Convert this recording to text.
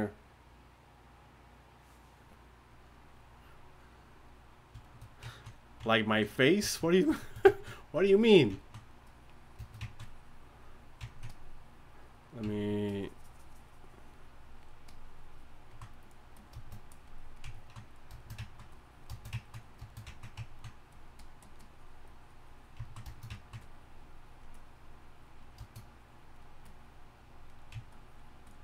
Like my face? What do you what do you mean? Let me